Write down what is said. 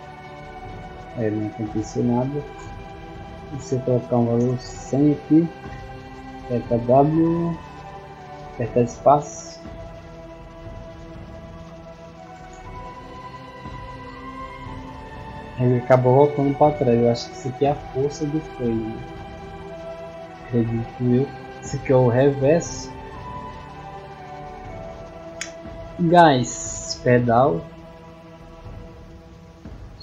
Aí não aconteceu nada. E se eu colocar um valor 100 aqui, aperta W, aperta espaço. Ele acabou voltando para trás. Eu acho que isso aqui é a força do freio. Acredito eu. Esse aqui é o reverso. Gás, pedal.